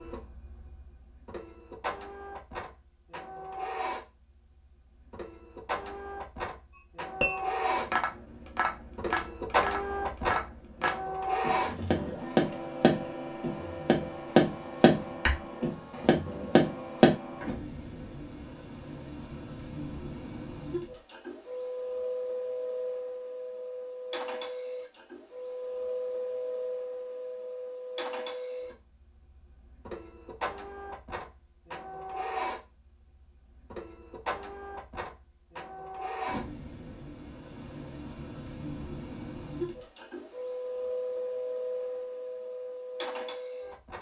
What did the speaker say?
(no speech)